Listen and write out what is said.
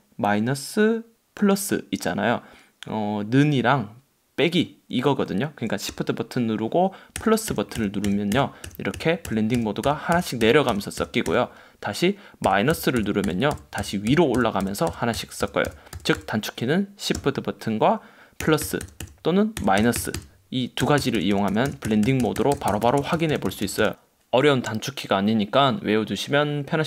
마이너스 플러스 있잖아요. 는이랑 빼기 이거거든요. 그러니까 Shift 버튼 누르고 플러스 버튼을 누르면요, 이렇게 블렌딩 모드가 하나씩 내려가면서 섞이고요. 다시 마이너스를 누르면요, 다시 위로 올라가면서 하나씩 섞어요. 즉 단축키는 Shift 버튼과 플러스 또는 마이너스 이 두 가지를 이용하면 블렌딩 모드로 바로바로 확인해 볼 수 있어요. 어려운 단축키가 아니니까 외워두시면 편하실